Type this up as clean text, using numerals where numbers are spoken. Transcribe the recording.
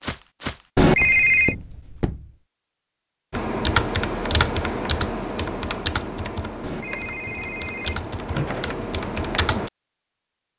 (no speech)